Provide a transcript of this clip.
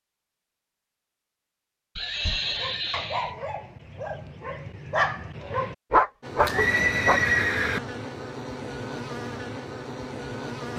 (no speech)